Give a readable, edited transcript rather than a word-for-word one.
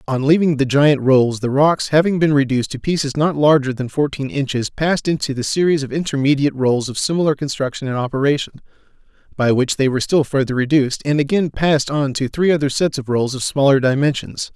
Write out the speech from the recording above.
On leaving the giant rolls, the rocks, having been reduced to pieces not larger than 14 inches, passed into the series of intermediate rolls of similar construction and operation, by which they were still further reduced, and again passed on to 3 other sets of rolls of smaller dimensions.